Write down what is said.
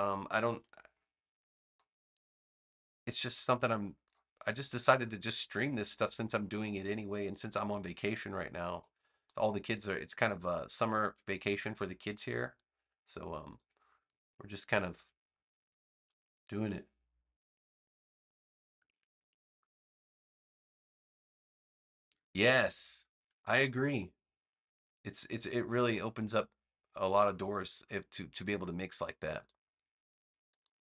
It's just something I just decided to just stream this stuff since I'm doing it anyway, and since I'm on vacation right now. All the kids it's kind of a summer vacation for the kids here. So we're just kind of doing it. Yes, I agree. It really opens up a lot of doors to be able to mix like that.